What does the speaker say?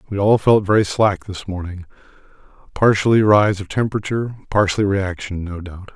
We all felt very slack this morning. Partially rise of temperature, partially reaction, no doubt.